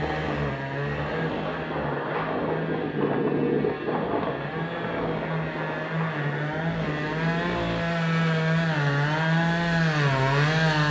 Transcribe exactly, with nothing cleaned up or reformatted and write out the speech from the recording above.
(no speech)